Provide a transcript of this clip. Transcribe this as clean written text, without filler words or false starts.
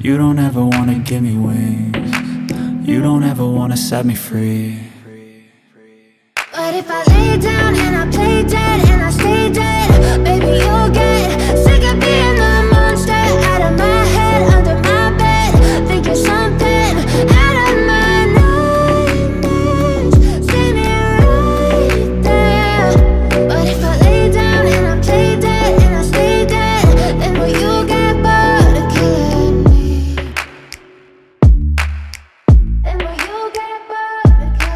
You don't ever wanna give me wings. You don't ever wanna set me free. But if I lay down and I play dead and I stay dead, baby, you'll get sick of being the monster out of my head, under my bed, thinking something out of my nightmares. See me right there. But if I lay down and I play dead and I stay dead, then will you get bored of killing me? Then will you get bored of killing me?